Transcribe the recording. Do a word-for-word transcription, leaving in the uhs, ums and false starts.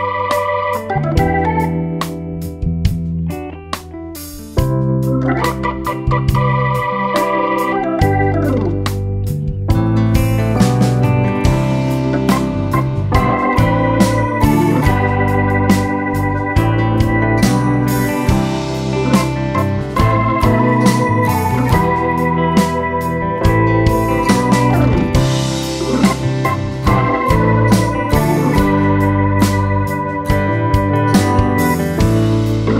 (no speech)